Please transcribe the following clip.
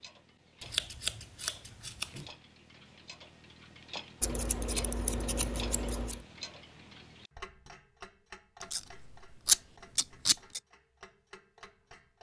(no speech)